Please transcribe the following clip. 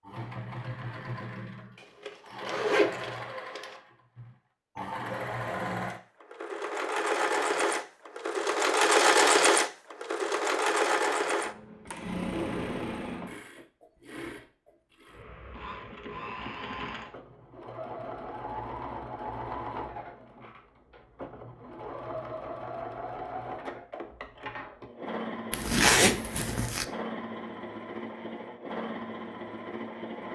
(no speech)